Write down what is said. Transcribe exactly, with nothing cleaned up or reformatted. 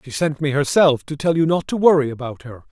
She sent me herself to tell you not to worry about her.